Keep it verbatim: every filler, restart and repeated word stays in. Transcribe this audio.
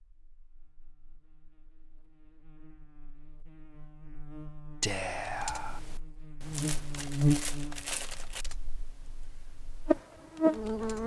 Der